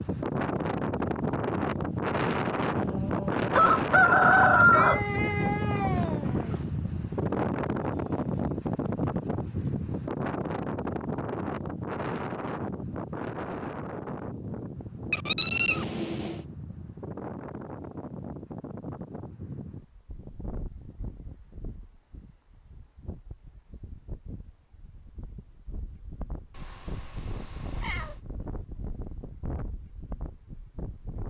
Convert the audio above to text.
(no speech)